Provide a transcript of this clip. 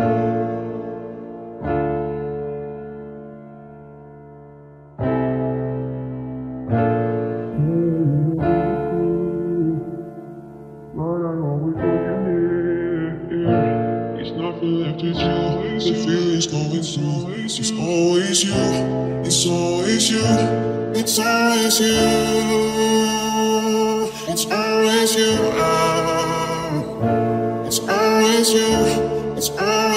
Left with you, the feeling's going through. It's always you, it's always you, it's always you, it's always you, it's always you, it's always